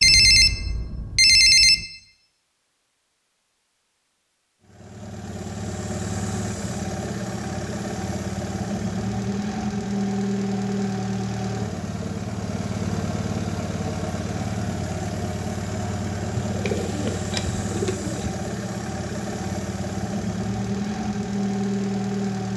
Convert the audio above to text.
(no speech)